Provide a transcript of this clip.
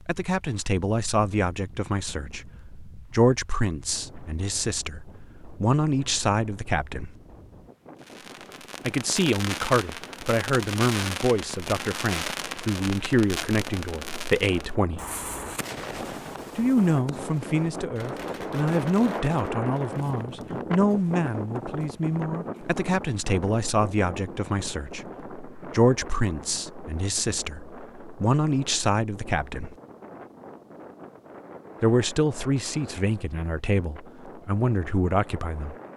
At the captain's table I saw the object of my search, George Prince and his sister, one on each side of the captain. I could see only Carter, but I heard the murmuring voice of Dr. Frank through the interior connecting door, the A-20. Do you know, from Venus to Earth, and I have no doubt on all of Mars, no man will please me more? At the captain's table I saw the object of my search, George Prince and his sister, one on each side of the captain. There were still 3 seats vacant at our table. I wondered who would occupy them.